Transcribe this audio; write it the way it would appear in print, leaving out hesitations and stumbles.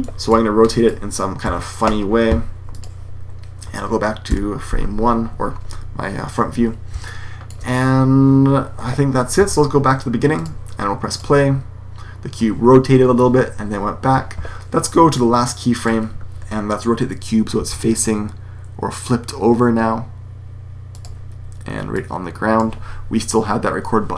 So I'm going to rotate it in some kind of funny way. And I'll go back to frame 1, or my front view. And I think that's it. So let's go back to the beginning, and we'll press play. The cube rotated a little bit and then went back. Let's go to the last keyframe, and let's rotate the cube so it's facing or flipped over now. And right on the ground, we still have that record button.